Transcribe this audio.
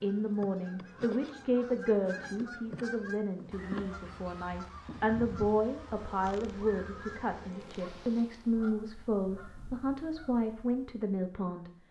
In the morning the witch gave the girl 2 pieces of linen to weave before night, and the boy a pile of wood to cut into chips. The next moon was full. The hunter's wife went to the mill pond.